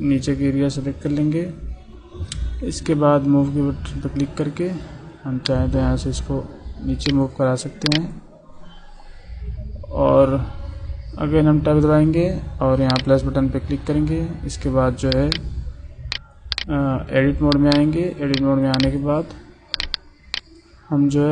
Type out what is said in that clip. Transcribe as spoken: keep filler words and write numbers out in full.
नीचे के area select कर लेंगे। इसके बाद मूव के बटन पर क्लिक करके हम चाहें तो यहाँ से इसको नीचे मूव करा सकते हैं। और अगेन हम टैब दबाएंगे और यहाँ प्लस बटन पे क्लिक करेंगे। इसके बाद जो है एडिट मोड में आएंगे। एडिट मोड में आने के बाद हम जो है